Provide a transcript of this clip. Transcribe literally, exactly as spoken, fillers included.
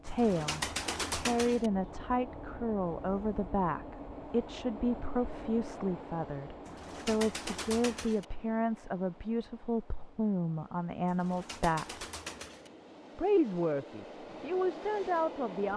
Tail carried in a tight curl over the back. It should be profusely feathered, so as to give the appearance of a beautiful plume on the animal's back. Praiseworthy. He was turned out of the